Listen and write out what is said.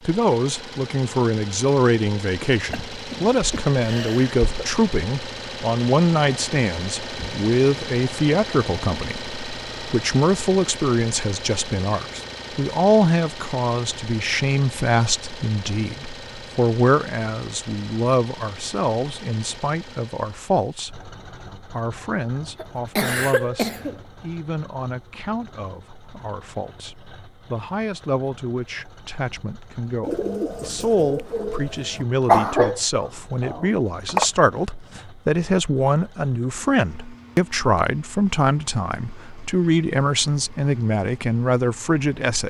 To those looking for an exhilarating vacation, let us commend a week of trooping on one-night stands with a theatrical company, which mirthful experience has just been ours. We all have cause to be shamefast indeed, for whereas we love ourselves in spite of our faults, our friends often love us even on account of our faults. The highest level to which attachment can go. The soul preaches humility to itself when it realizes, startled, that it has won a new friend. We have tried, from time to time, to read Emerson's enigmatic and rather frigid essay,